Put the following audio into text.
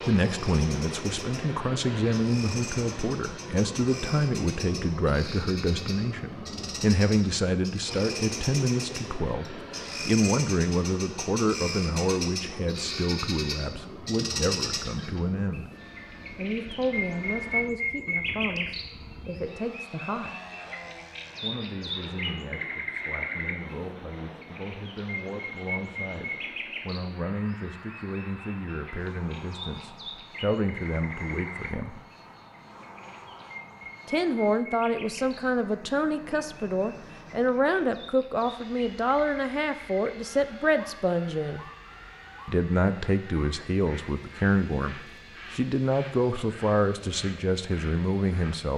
The next 20 minutes were spent in cross-examining the hotel porter as to the time it would take to drive to her destination, and having decided to start at 10 minutes to 12, in wondering whether the quarter of an hour which had still to elapse would ever come to an end. And you've told me I must always keep my promise, if it takes the high. One of these was in the act of slackening the rope by which the boat had been warped alongside, when a running, gesticulating figure appeared in the distance, shouting to them to wait for him. Tin Horn thought it was some kind of a Tony Cuspidor, and a roundup cook offered me $1.50 for it to set bread sponge in. Did not take to his heels with the Cairngorm. She did not go so far as to suggest his removing himself